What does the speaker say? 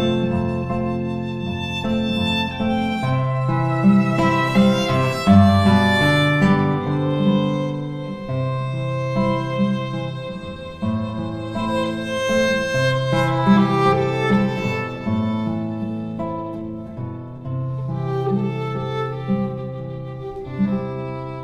(no speech)